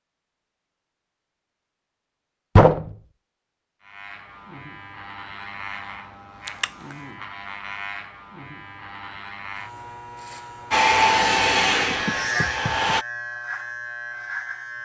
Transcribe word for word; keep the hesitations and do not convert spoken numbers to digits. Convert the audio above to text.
(no speech)